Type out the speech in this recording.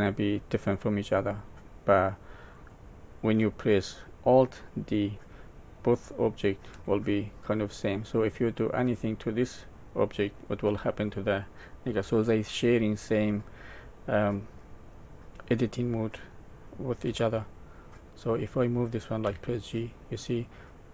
gonna be different from each other, but when you press Alt D, both object will be kind of same. So if you do anything to this object, what will happen to the nigga? So they sharing same editing mode with each other. So if I move this one, like press G, you see